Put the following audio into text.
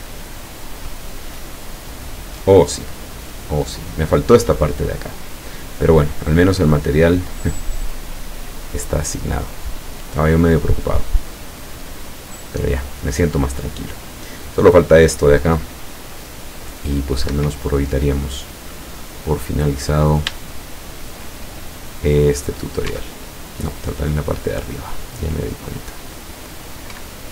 Oh sí, me faltó esta parte de acá, pero bueno, al menos el material está asignado. Estaba yo medio preocupado, pero ya, me siento más tranquilo. Solo falta esto de acá, y pues al menos por hoy daríamos por finalizado este tutorial. No, total en la parte de arriba, ya me di cuenta.